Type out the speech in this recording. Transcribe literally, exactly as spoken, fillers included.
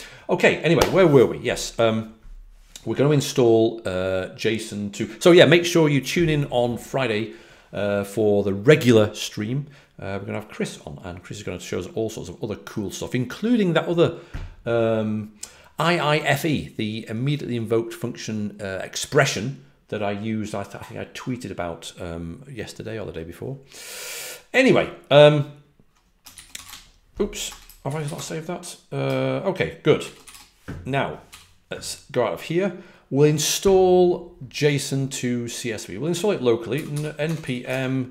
Okay, anyway, where were we? Yes, um, we're going to install uh, JSON two. So yeah, make sure you tune in on Friday uh, for the regular stream. Uh, we're going to have Chris on, and Chris is going to show us all sorts of other cool stuff, including that other um, I I F E, the immediately invoked function uh, expression that I used, I, th I think I tweeted about um, yesterday or the day before. Anyway, um, oops, have I not saved that? Uh, okay, good. Now, let's go out of here. We'll install JSON to C S V. We'll install it locally, npm